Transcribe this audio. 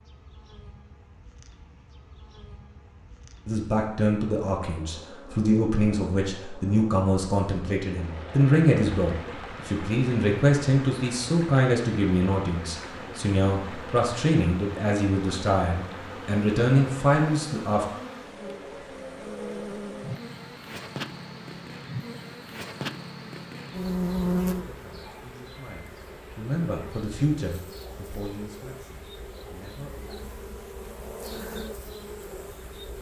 His back turned to the arcades, through the openings of which the newcomers contemplated him. Then ring at his door, if you please, and request him to be so kind as to give me an audience. Signor Pastrini looked as he was retired, and returning 5 minutes after. Remember, for the future, before you